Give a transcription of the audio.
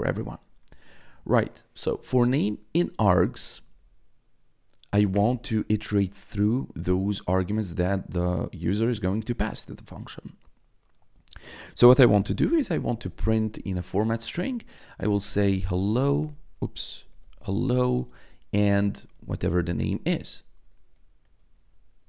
for everyone. Right, so for name in args, I want to iterate through those arguments that the user is going to pass to the function. So what I want to do is I want to print in a format string. I will say hello, hello, and whatever the name is.